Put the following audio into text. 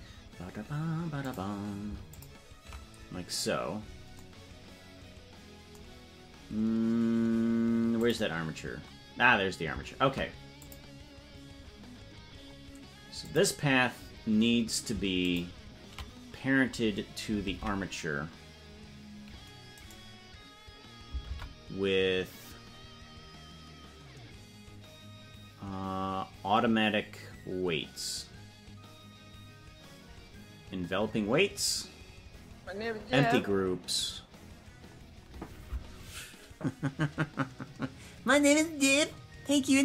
Ba-da-bum, ba-da-bum. Like so. Where's that armature? Ah, there's the armature. Okay. So this path needs to be parented to the armature with automatic weights. Enveloping weights. Empty groups. My name is Dip. Thank you.